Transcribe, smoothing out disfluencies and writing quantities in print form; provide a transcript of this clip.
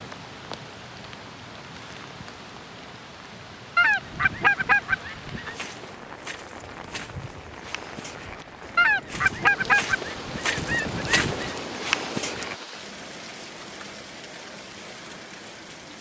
(no speech)